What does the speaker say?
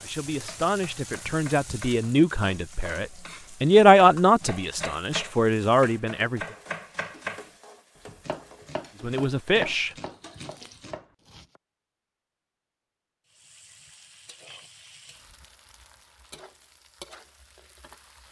I shall be astonished if it turns out to be a new kind of parrot, and yet I ought not to be astonished, for it has already been everything. When it was a fish.